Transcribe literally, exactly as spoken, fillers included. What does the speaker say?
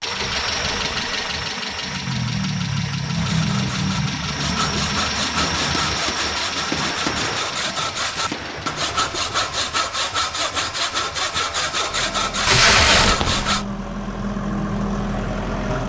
(no speech)